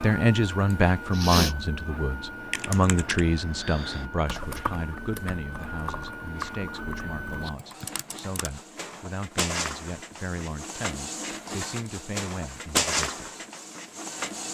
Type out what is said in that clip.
Their edges run back for miles into the woods, among the trees and stumps and brush which hide a good many of the houses and the stakes which mark the lots, so that, without being as yet very large towns, they seem to fade away into the distance.